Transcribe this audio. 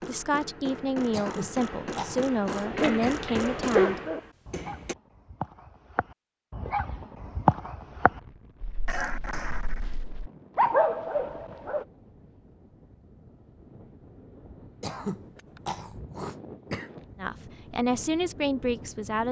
The Scotch evening meal was simple, soon over, and then came the time. And as soon as Green Breeks was out of